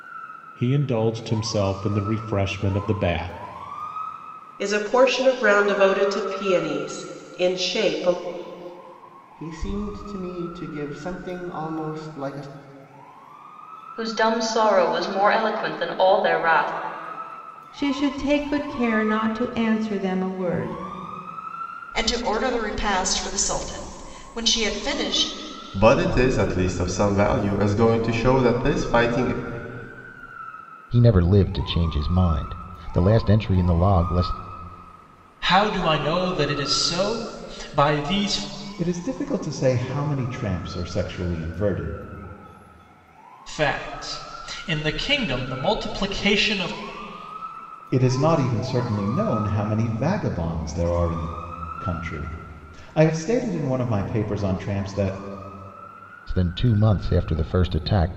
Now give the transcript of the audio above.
He indulged himself in the refreshment of the bath. Is a portion of ground devoted to peonies, in shape of... He seemed to me to give something almost like a... Whose dumb sorrow was more eloquent than all their wrath. She should take good care not to answer them a word. And to order the repast for the Sultan. When she had finished... But it is at least of some value as going to show that this fighting... He never lived to change his mind. The last entry in the log lists... How do I know that it is so? By these... It is difficult to say how many tramps are sexually inverted. Facts. In the kingdom, the multiplication of... It is not even certainly known how many vagabonds there are in the country. I have stated in one of my papers on tramps that... Then 2 months after the first attack,